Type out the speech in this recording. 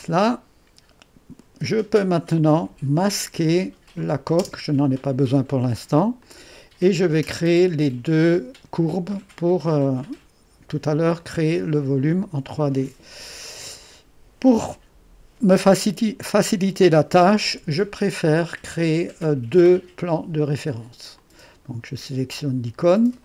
Là, je peux maintenant masquer la coque, je n'en ai pas besoin pour l'instant, et je vais créer les deux courbes pour tout à l'heure créer le volume en 3D. Pour me faciliter la tâche, je préfère créer deux plans de référence. Donc je sélectionne l'icône,